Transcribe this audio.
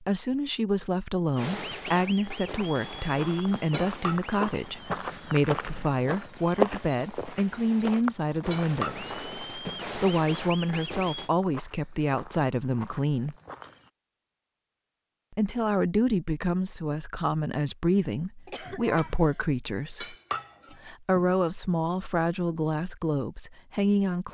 As soon as she was left alone, Agnes set to work tidying and dusting the cottage, made up the fire, watered the bed, and cleaned the inside of the windows. The wise woman herself always kept the outside of them clean. Until our duty becomes to us common as breathing, we are poor creatures. A row of small, fragile glass globes hanging on